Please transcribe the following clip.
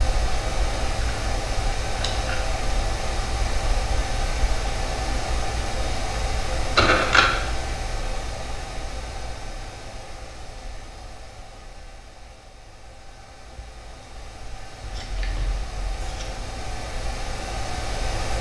(no speech)